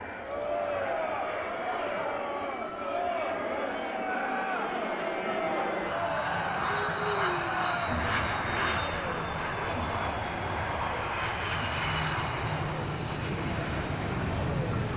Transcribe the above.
(no speech)